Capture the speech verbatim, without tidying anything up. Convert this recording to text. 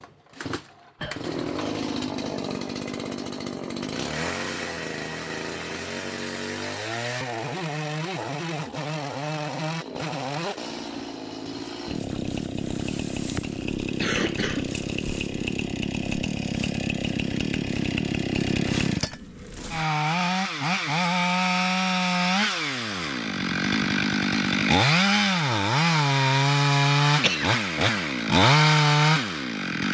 (no speech)